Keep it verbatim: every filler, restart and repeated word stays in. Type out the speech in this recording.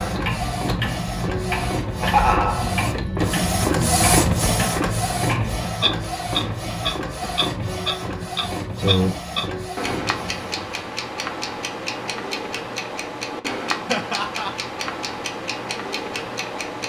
So